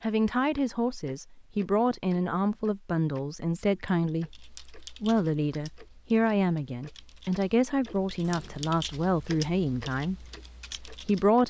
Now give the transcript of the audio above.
Having tied his horses, he brought in an armful of bundles and said kindly, "Well, Lilita, here I am again, and I guess I've brought enough to last well through haying time." He brought